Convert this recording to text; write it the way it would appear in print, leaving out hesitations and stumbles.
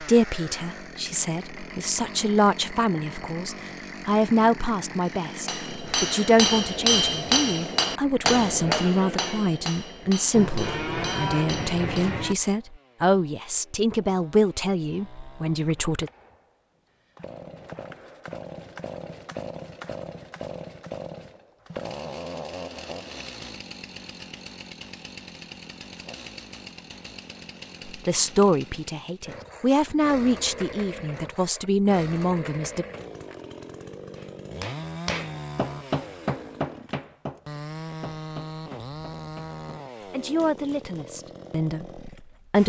"Dear Peter," she said, "with such a large family, of course, I have now passed my best. But you don't want to change me, do you?" "I would wear something rather quiet and simple, my dear Octavia," she said. "Oh yes, Tinker Bell will tell you," Wendy retorted. The story Peter hated. We have now reached the evening that was to be known among them as the... "And you are the littlest, Linda. And